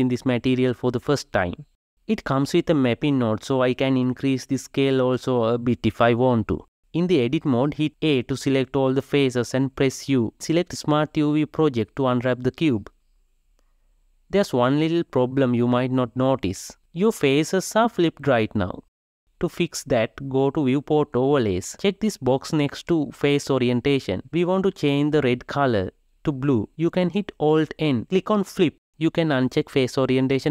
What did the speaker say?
in this material for the first time. It comes with a mapping node, so I can increase the scale also a bit if I want to. In the edit mode, hit A to select all the faces and press U. Select Smart UV project to unwrap the cube. There's one little problem you might not notice. Your faces are flipped right now. To fix that, go to Viewport Overlays. Check this box next to Face Orientation. We want to change the red color to blue. You can hit Alt-N. Click on Flip. You can uncheck Face Orientation